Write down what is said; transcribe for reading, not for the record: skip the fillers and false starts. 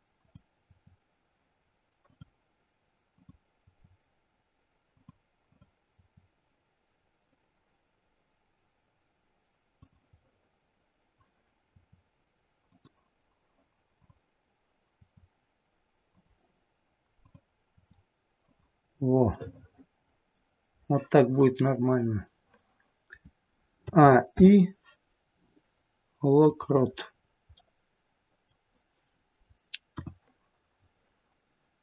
Во. Вот так будет нормально. И локрот.